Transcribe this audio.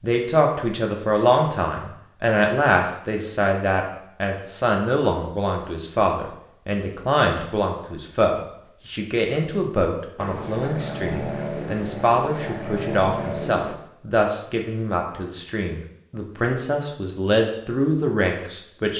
They talked to each other for a long time, and at last they decided that, as the son no longer belonged to his father, and declined to belong to his foe, he should get into a boat on a flowing stream, and his father should push it off himself, thus giving him up to the stream. The Princess was led through the ranks, but